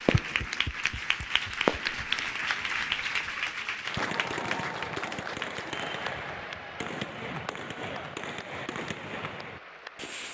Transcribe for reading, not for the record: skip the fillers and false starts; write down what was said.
(no speech)